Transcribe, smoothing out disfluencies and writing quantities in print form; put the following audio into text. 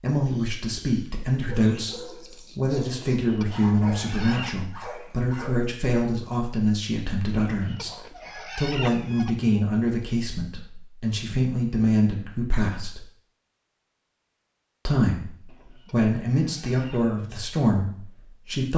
Emily wished to speak, to enter doubts whether this figure were human or supernatural, but her courage failed as often as she attempted utterance, till the light moved again under the casement, and she faintly demanded who passed. Time, when, amidst the uproar of the storm, she thought